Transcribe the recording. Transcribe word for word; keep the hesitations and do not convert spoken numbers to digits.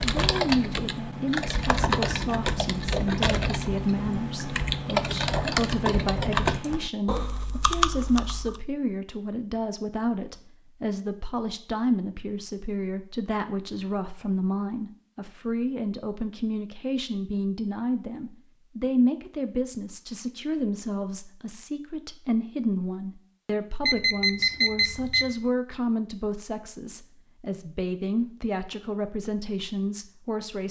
Beverly with that inexpressible softness and delicacy of manners, which, cultivated by education, appears as much superior to what it does without it, as the polished diamond appears superior to that which is rough from the mine. A free and open communication being denied them, they make it their business to secure themselves a secret and hidden one. Their public ones were such as were common to both sexes, as bathing, theatrical representations, horse racing,